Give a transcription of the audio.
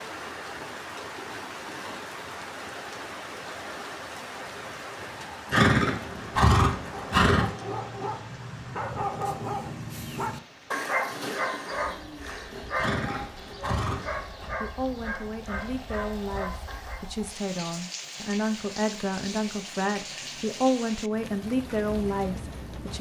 all went away and lived their own lives, which is stayed on. And Uncle Edgar and Uncle Fred, they all went away and lived their own lives,